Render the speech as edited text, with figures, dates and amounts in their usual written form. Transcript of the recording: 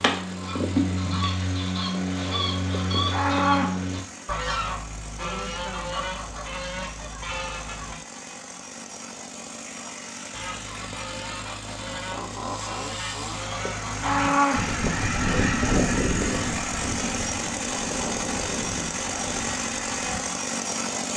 (no speech)